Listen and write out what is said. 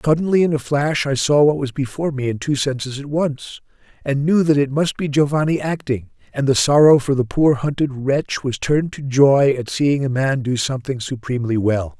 Suddenly in a flash I saw what was before me in 2 senses at once, and knew that it must be Giovanni acting, and the sorrow for the poor hunted wretch was turned to joy at seeing a man do something supremely well.